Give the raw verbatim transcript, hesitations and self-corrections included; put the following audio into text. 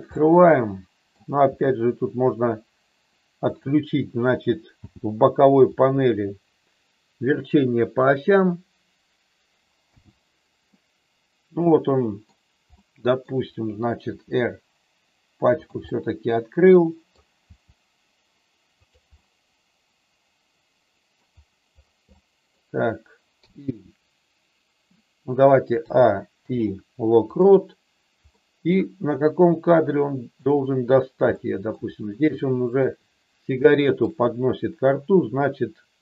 Открываем. Но опять же тут можно отключить, значит, в боковой панели вертение по осям. Ну вот он, допустим, значит, R пачку все-таки открыл. Так, и, ну давайте А и локрот. И на каком кадре он должен достать ее, допустим. Здесь он уже сигарету подносит к рту, значит